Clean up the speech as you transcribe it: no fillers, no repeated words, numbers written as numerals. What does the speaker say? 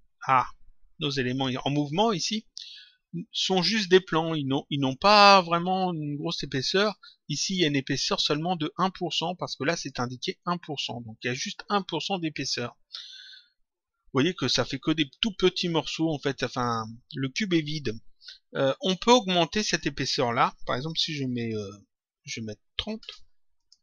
nos éléments en mouvement ici sont juste des plans, ils n'ont pas vraiment une grosse épaisseur. Ici il y a une épaisseur seulement de 1%, parce que là c'est indiqué 1%, donc il y a juste 1% d'épaisseur. Vous voyez que ça fait que des tout petits morceaux en fait, enfin le cube est vide. On peut augmenter cette épaisseur là, par exemple si je mets 30,